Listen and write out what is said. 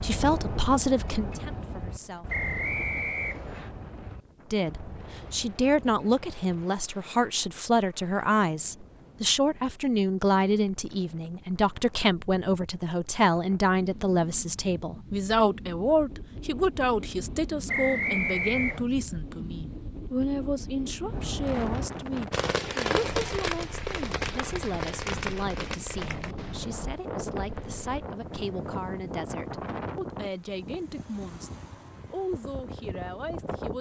She felt a positive contempt for herself. She dared not look at him lest her heart should flutter to her eyes. The short afternoon glided into evening, and Dr. Kemp went over to the hotel and dined at the Levices' table. Without a word, he got out his stethoscope and began to listen to me. When I was in Shropshire last week, what was your next name? Mrs. Levice was delighted to see him. She said it was like the sight of a cable car in a desert. What a gigantic monster! Although he realized he was